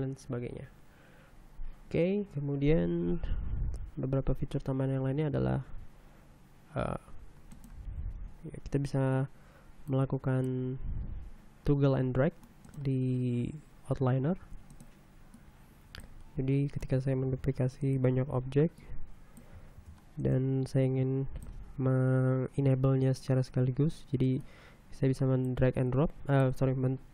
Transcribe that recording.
dan sebagainya. Oke, kemudian beberapa fitur tambahan yang lainnya adalah kita bisa melakukan toggle and drag di outliner. Jadi ketika saya menduplikasi banyak objek dan saya ingin mengenable-nya secara sekaligus, jadi saya bisa men-drag and drop,